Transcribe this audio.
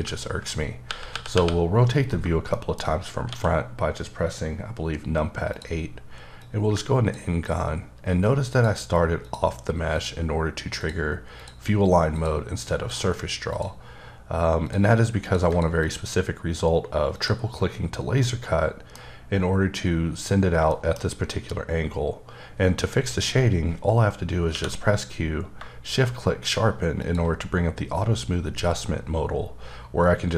It just irks me. So we'll rotate the view a couple of times from front by just pressing, I believe, numpad 8. And we'll just go into Ngon, and notice that I started off the mesh in order to trigger view align mode instead of surface draw. And that is because I want a very specific result of triple clicking to laser cut in order to send it out at this particular angle. And to fix the shading, all I have to do is just press Q, shift click sharpen in order to bring up the auto smooth adjustment modal, where I can just